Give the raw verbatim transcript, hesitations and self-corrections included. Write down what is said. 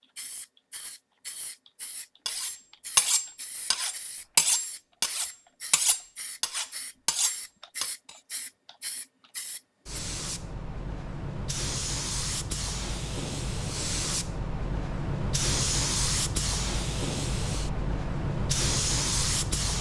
(no speech)